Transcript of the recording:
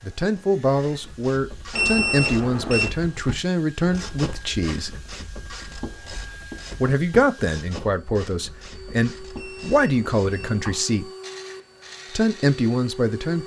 The 10 full bottles were 10 empty ones by the time Truchen returned with the cheese. "What have you got, then?" inquired Porthos. "And why do you call it a country seat?" 10 empty ones by the time